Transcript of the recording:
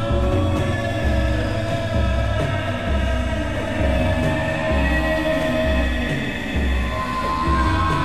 (no speech)